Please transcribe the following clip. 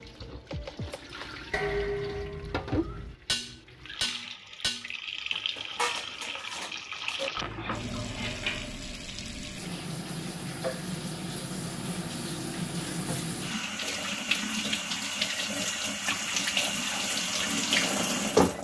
(no speech)